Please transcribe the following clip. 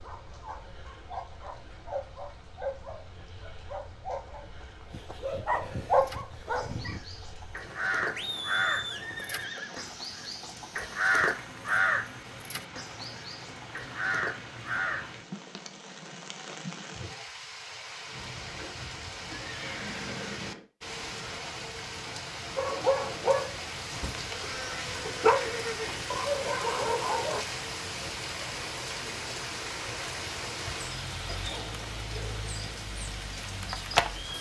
(no speech)